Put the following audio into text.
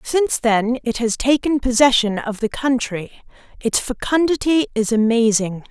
Since then, it has taken possession of the country. Its fecundity is amazing.